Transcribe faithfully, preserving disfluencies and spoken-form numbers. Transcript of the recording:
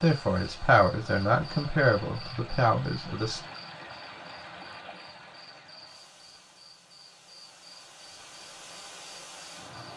Therefore its powers are not comparable to the powers of the star.